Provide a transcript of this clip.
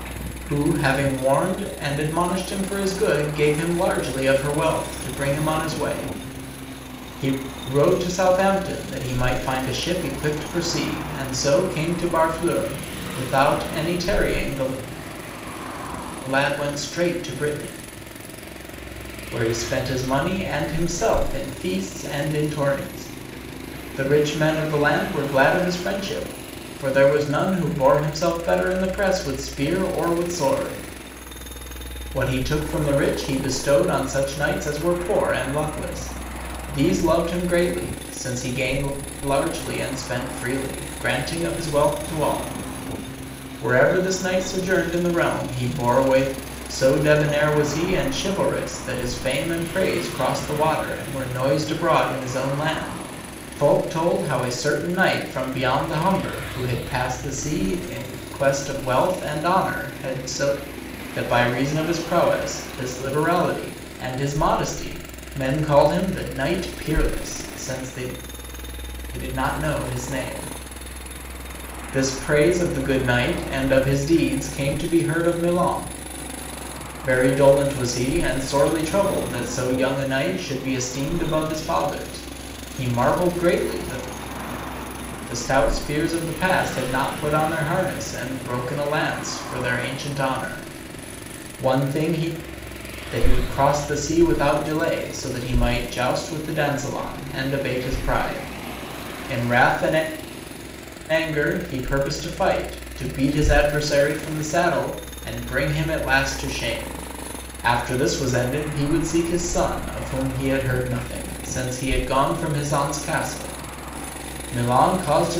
who, having warned and admonished him for his good, gave him largely of her wealth to bring him on his way. He rode to Southampton that he might find a ship equipped for sea, and so came to Barfleur. Without any tarrying, the lad went straight to Brittany, where he spent his money and himself in feasts and in tourneys. The rich men of the land were glad of his friendship, for there was none who bore himself better in the press with spear or with sword. What he took from the rich he bestowed on such knights as were poor and luckless. These loved him greatly, since he gained largely and spent freely, granting of his wealth to all. Wherever this knight sojourned in the realm, he bore away. So debonair was he and chivalrous that his fame and praise crossed the water and were noised abroad in his own land. Folk told how a certain knight from beyond the Humber, who had passed the sea in quest of wealth and honor, had so that by reason of his prowess, his liberality, and his modesty, men called him the Knight Peerless, since they did not know his name. This praise of the good knight and of his deeds came to be heard of Milon. Very dolent was he, and sorely troubled that so young a knight should be esteemed above his fathers. He marveled greatly that the stout spears of the past had not put on their harness and broken a lance for their ancient honor. One thing that he would cross the sea without delay, so that he might joust with the Danzelon, and abate his pride. In wrath and anger he purposed to fight, to beat his adversary from the saddle, and bring him at last to shame. After this was ended, he would seek his son, of whom he had heard nothing, since he had gone from his aunt's castle. Milon caused